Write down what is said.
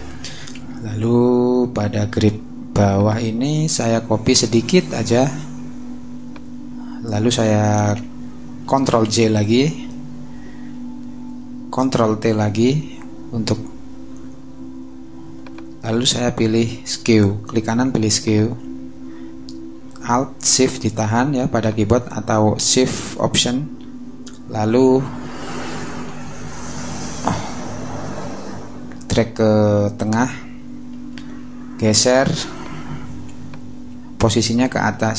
Lalu pada grid bawah ini saya copy sedikit aja, lalu saya Ctrl J lagi, Ctrl T lagi lalu saya pilih skew, klik kanan pilih skew, Alt Shift ditahan ya pada keyboard atau Shift Option, lalu drag ke tengah, geser posisinya ke atas.